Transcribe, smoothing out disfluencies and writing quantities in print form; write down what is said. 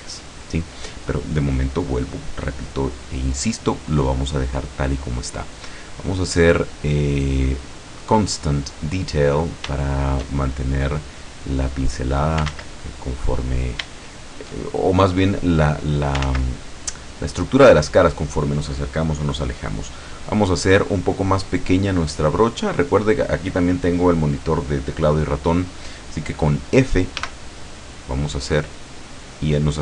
¿sí? Pero de momento vuelvo, repito e insisto, lo vamos a dejar tal y como está. Vamos a hacer constant detail para mantener la pincelada conforme, o más bien la estructura de las caras conforme nos acercamos o nos alejamos. Vamos a hacer un poco más pequeña nuestra brocha. Recuerde que aquí también tengo el monitor de teclado y ratón, así que con F vamos a hacer, y nos